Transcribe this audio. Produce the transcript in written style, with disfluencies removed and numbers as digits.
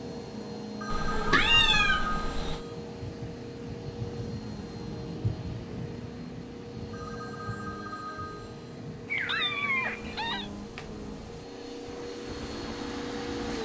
(no speech)